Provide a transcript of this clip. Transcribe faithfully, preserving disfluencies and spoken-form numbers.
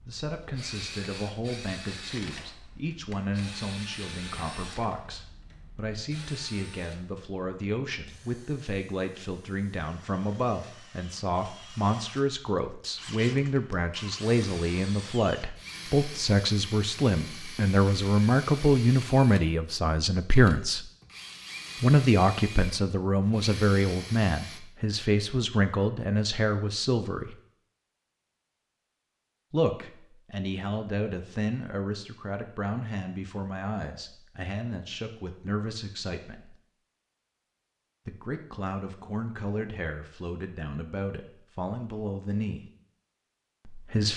The setup consisted of a whole bank of tubes, each one in its own shielding copper box. But I seemed to see again the floor of the ocean, with the vague light filtering down from above, and saw monstrous growths waving their branches lazily in the flood. Both sexes were slim, and there was a remarkable uniformity of size and appearance. One of the occupants of the room was a very old man. His face was wrinkled, and his hair was silvery. "Look," and he held out a thin, aristocratic brown hand before my eyes, a hand that shook with nervous excitement. The great cloud of corn-colored hair floated down about it, falling below the knee. His